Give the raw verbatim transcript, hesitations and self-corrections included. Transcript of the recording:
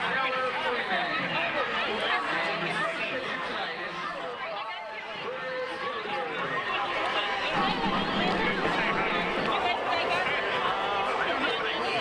(no speech)